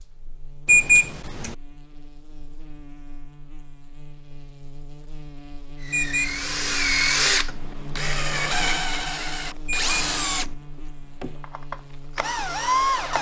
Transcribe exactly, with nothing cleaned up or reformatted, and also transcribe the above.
(no speech)